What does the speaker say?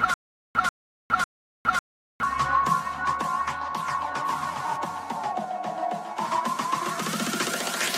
(no speech)